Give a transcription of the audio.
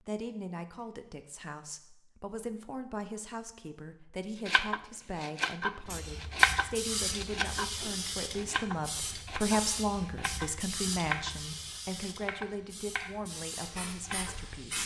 That evening I called at Dick's house, but was informed by his housekeeper that he had packed his bag and departed, stating that he would not return for at least a month, perhaps longer, to his country mansion, and congratulated Dick warmly upon his masterpiece.